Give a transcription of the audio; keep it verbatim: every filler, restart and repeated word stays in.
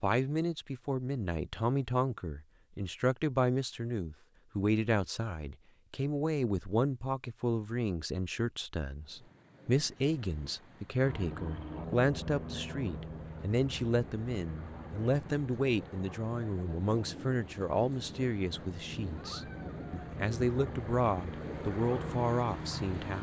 Five minutes before midnight, Tommy Tonker, instructed by Mister Newth, who waited outside, came away with one pocketful of rings and shirt studs. Miss Agans, the caretaker, glanced up the street, and then she let them in, and left them to wait in the drawing room amongst furniture all mysterious with sheets. As they looked abroad, the world far off seemed happy.